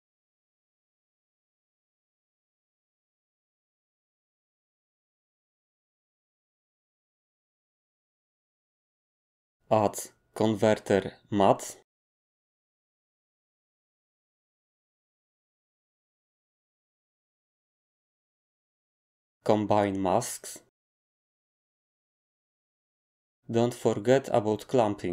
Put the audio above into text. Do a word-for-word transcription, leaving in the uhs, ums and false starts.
Add converter mat. Combine masks. Don't forget about clamping.